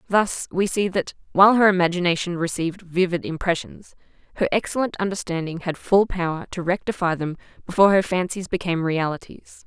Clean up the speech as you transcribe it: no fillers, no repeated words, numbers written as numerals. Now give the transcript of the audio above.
Thus, we see that, while her imagination received vivid impressions, her excellent understanding had full power to rectify them before her fancies became realities.